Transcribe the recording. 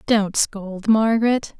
Don't scold, Margaret.